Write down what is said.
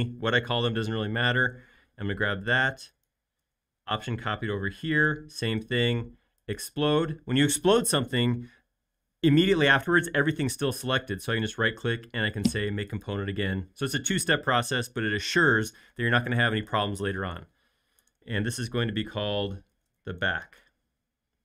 What I call them doesn't really matter. I'm going to grab that. Option copied over here. Same thing. Explode. When you explode something, immediately afterwards, everything's still selected. So I can just right click and I can say make component again. So it's a two-step process, but it assures that you're not going to have any problems later on. And this is going to be called the back.